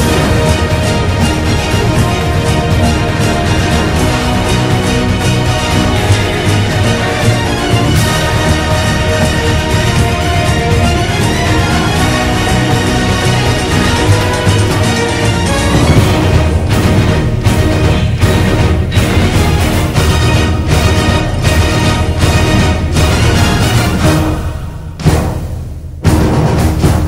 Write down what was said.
(no speech)